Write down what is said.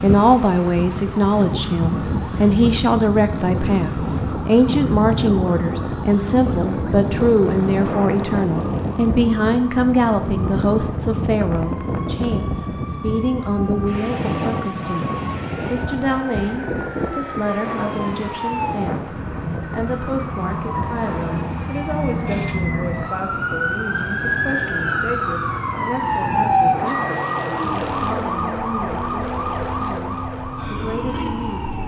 In all thy ways acknowledge him, and he shall direct thy paths. Ancient marching orders, and simple, but true and therefore eternal. And behind come galloping the hosts of Pharaoh, chance, speeding on the wheels of circumstance. Mr. Dalmain, this letter has an Egyptian stamp, and the postmark is Cairo. It is always best to avoid classical allusions, especially sacred, unless one has the comfort, as part of the existence of the greater the need to